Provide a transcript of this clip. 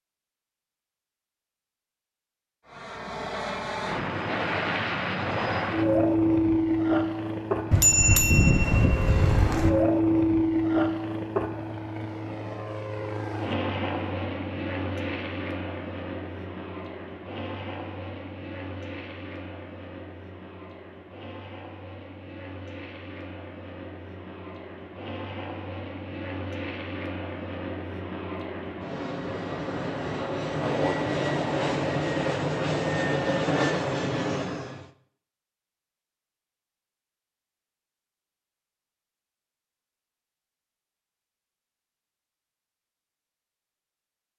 (no speech)